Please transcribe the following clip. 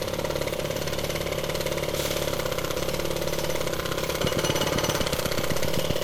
(no speech)